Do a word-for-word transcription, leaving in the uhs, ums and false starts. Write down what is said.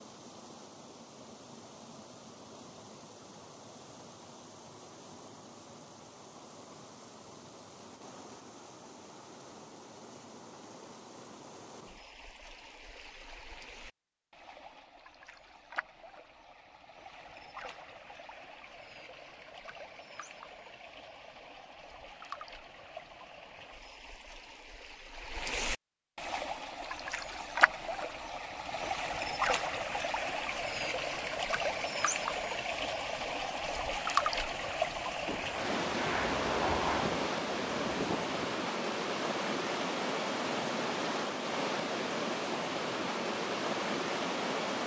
(no speech)